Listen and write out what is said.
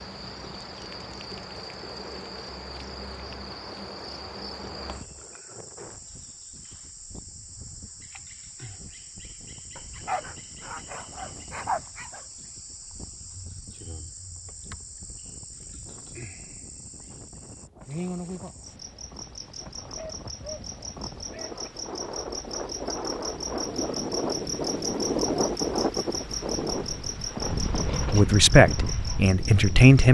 Ini ngono kuwi kok. With respect and entertained him